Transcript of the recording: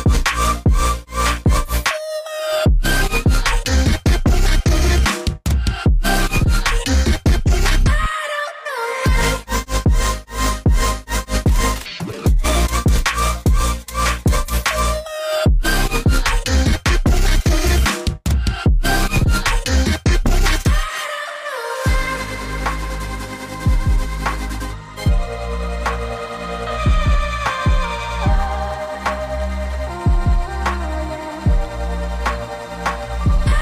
(no speech)